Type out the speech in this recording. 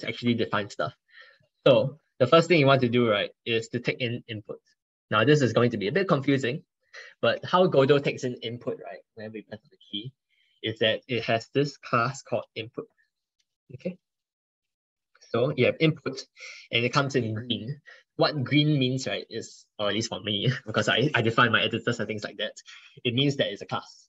to actually define stuff. So the first thing you want to do, right, is to take in input. Now this is going to be a bit confusing, but how Godot takes in input, right, whenever we press the key, is that it has this class called input. Okay. So you have input and it comes in green. What green means, right, is, or at least for me, because I define my editor settings like that, it means that it's a class.